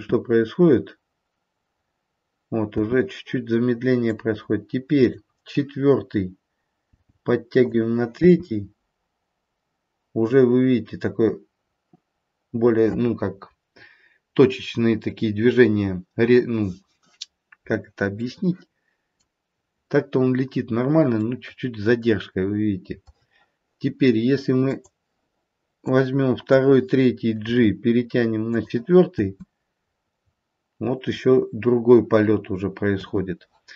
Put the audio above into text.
что происходит. Вот уже чуть-чуть замедление происходит. Теперь 4 подтягиваем на 3. Уже вы видите такой более, как точечные такие движения. Как это объяснить? Так-то он летит нормально, но чуть-чуть с задержкой, вы видите. Теперь, если мы возьмем 2, 3 G, перетянем на 4, вот еще другой полет уже происходит.